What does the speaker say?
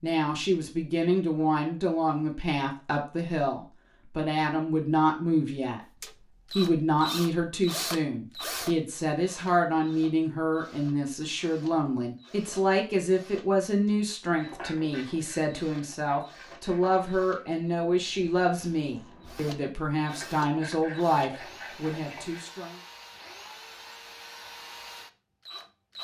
Now she was beginning to wind along the path up the hill, but Adam would not move yet. He would not meet her too soon. He had set his heart on meeting her in this assured lonely. It's like as if it was a new strength to me, he said to himself, to love her and know as she loves me, that perhaps Dinah's old life would have too strong.